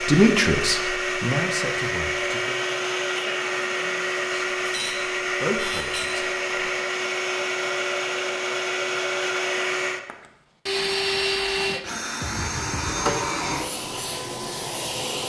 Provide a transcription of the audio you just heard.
Demetrius now set to work to both colleges.